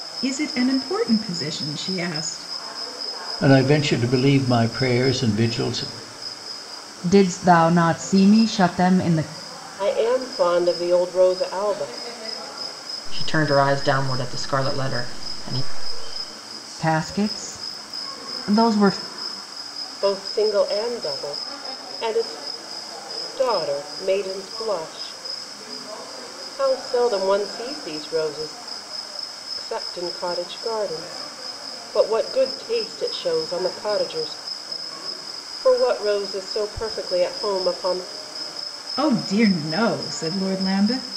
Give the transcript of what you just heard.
Is it an important position? She asked. And I venture to believe my prayers and vigils. Didst thou not see me shut them in the... I am fond of the old Rosa Alba. She turned her eyes downward at the scarlet letter, and he... Caskets? Those were... both single and double, and its daughter, Maiden's Blush. How seldom one sees these roses, except in cottage gardens. But what good taste it shows on the cottagers. For what rose is so perfectly at home upon... Oh dear no, said Lord Lambeth.